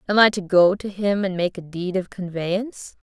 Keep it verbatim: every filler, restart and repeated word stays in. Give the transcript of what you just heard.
Am I to go to him and make a deed of conveyance?